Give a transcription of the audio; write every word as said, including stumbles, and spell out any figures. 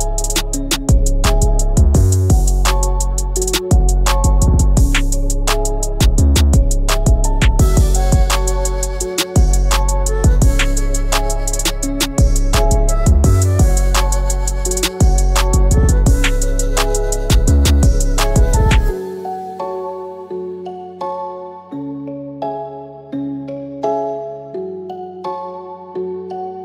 (no speech)